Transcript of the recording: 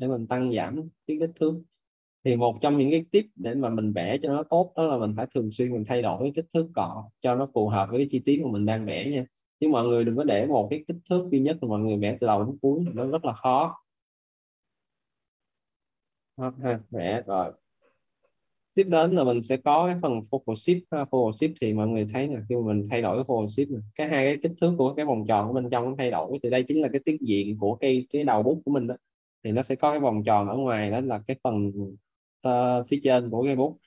để mình tăng giảm cái kích thước. Thì một trong những cái tip để mà mình vẽ cho nó tốt đó là mình phải thường xuyên mình thay đổi cái kích thước cọ cho nó phù hợp với cái chi tiết mà mình đang vẽ nha. Chứ mọi người đừng có để một cái kích thước duy nhất mà mọi người vẽ từ đầu đến cuối, nó rất là khó. Vẽ rồi. Tiếp đến là mình sẽ có cái phần focal shift. Focal shift thì mọi người thấy là khi mà mình thay đổi cái focal shift này, cái hai cái kích thước của cái vòng tròn của bên trong nó thay đổi, thì đây chính là cái tiết diện của cái đầu bút của mình đó. Thì nó sẽ có cái vòng tròn ở ngoài, đó là cái phần phía trên của cái bút.